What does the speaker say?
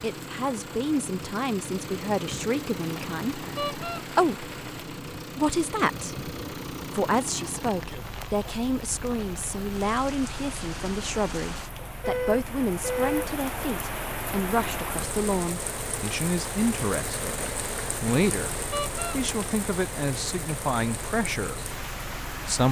It has been some time since we heard a shriek of any kind. Oh, what is that? For as she spoke, there came a scream so loud and piercing from the shrubbery that both women sprang to their feet and rushed across the lawn. Is interesting. Later, we shall think of it as signifying pressure.